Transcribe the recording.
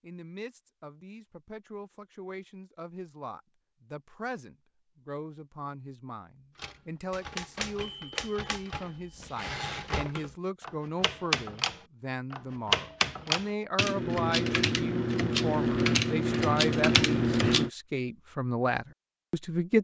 In the midst of these perpetual fluctuations of his lot, the present grows upon his mind, until it conceals futurity from his sight, and his looks go no further than the morrow. When they are obliged to yield to the former, they strive at least to escape from the latter. To forget